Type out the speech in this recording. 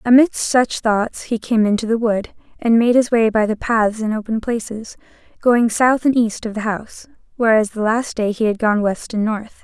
Amidst such thoughts he came into the wood, and made his way by the paths and open places, going south and east of the house, whereas the last day he had gone west and north.